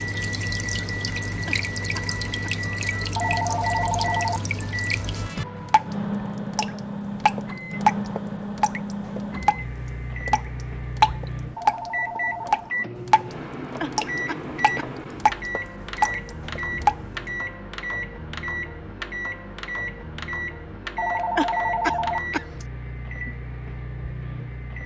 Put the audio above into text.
(no speech)